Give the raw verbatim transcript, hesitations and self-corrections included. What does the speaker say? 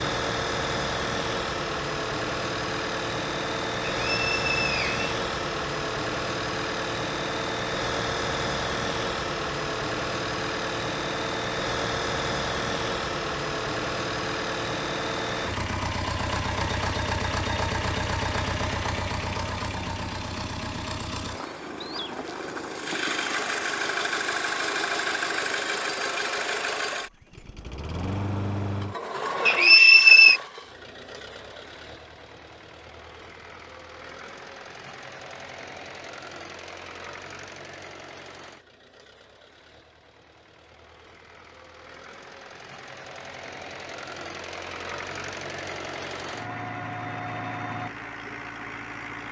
(no speech)